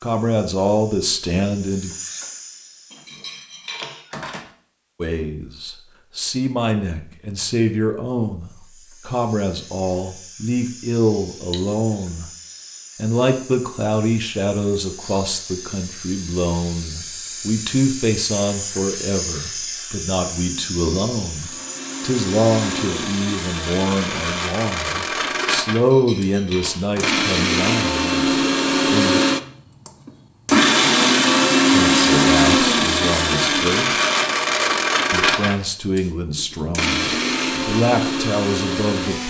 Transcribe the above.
Comrades all that stand in ways, see my neck and save your own. Comrades all, leave ill alone. And like the cloudy shadows across the country blown, we two face on forever, but not we two alone. 'Tis long till eve and morn are gone, slow the endless night comes on. France to England strong, black towers above the